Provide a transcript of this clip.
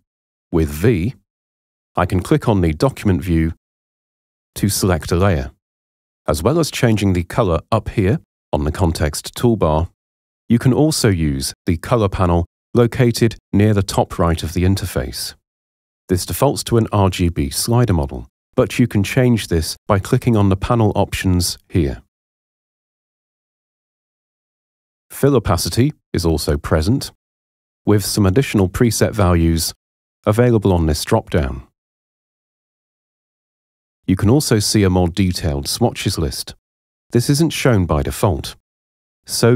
With V, I can click on the document view to select a layer. As well as changing the color up here on the context toolbar, you can also use the color panel located near the top right of the interface. This defaults to an RGB slider model, but you can change this by clicking on the panel options here. Fill opacity is also present, with some additional preset values available on this drop-down. You can also see a more detailed swatches list. This isn't shown by default, so